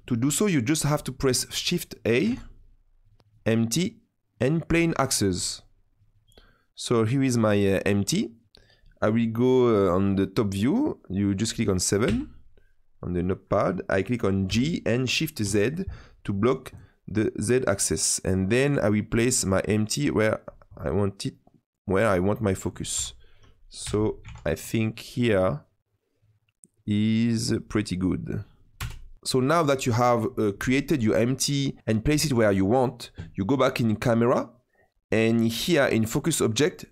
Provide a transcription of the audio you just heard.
To do so, you just have to press Shift-A, empty, and plane axes. So here is my empty. I will go on the top view. You just click on 7 on the notepad. I click on G and Shift-Z to block the Z axis. And then I will place my empty where I want it, where I want my focus. So I think here is pretty good. So now that you have created your empty and place it where you want, you go back in camera, and here in focus object,